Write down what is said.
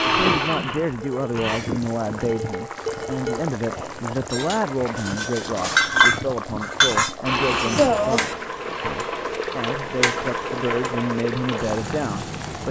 He did not dare to do otherwise than the lad bade him, and the end of it was that the lad rolled down a great rock, which fell upon the floor, and broke one of the stones, and there slept the birds and made him a bed of down.